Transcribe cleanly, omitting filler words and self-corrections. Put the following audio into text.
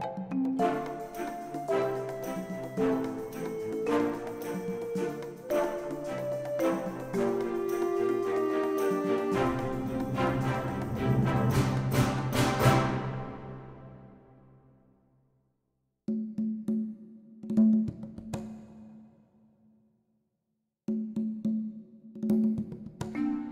(no speech)